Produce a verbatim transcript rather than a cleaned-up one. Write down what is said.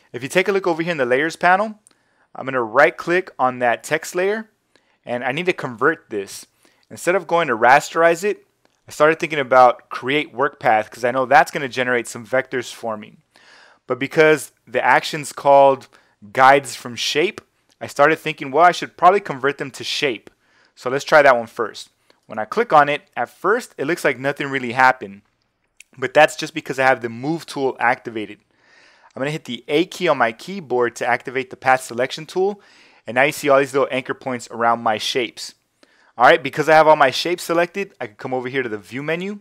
If you take a look over here in the layers panel, I'm going to right click on that text layer, and I need to convert this. Instead of going to rasterize it, I started thinking about create work path because I know that's going to generate some vectors for me. But because the action's called guides from shape, I started thinking, well, I should probably convert them to shape. So let's try that one first. When I click on it, at first it looks like nothing really happened, but that's just because I have the move tool activated. I'm going to hit the A key on my keyboard to activate the path selection tool, and now you see all these little anchor points around my shapes. Alright, because I have all my shapes selected, I can come over here to the view menu,